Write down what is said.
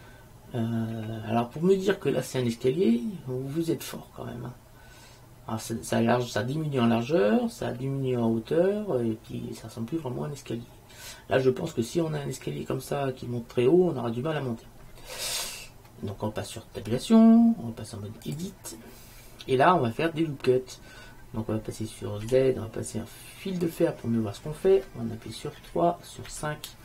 Alors pour me dire que là c'est un escalier, vous êtes fort quand même. Hein. Alors ça diminue en largeur, ça diminue en hauteur, et puis ça ressemble plus vraiment à un escalier. Là je pense que si on a un escalier comme ça qui monte très haut, on aura du mal à monter. Donc on passe sur tabulation, on passe en mode edit, et là on va faire des loop cuts. Donc on va passer sur Z, on va passer un fil de fer pour mieux voir ce qu'on fait. On appuie sur 3, sur 5,